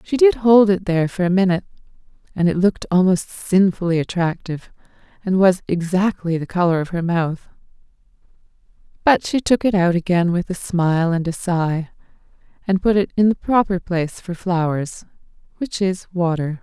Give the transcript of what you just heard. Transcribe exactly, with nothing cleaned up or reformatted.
She did hold it there for a minute, and it looked almost sinfully attractive, and was exactly the colour of her mouth. But she took it out again with a smile and a sigh, and put it in the proper place for flowers, which is water.